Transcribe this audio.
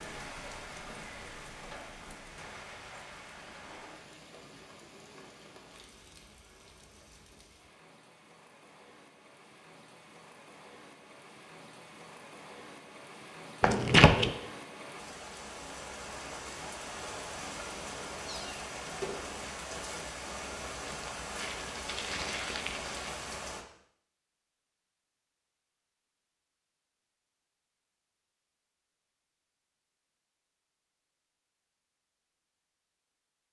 (no speech)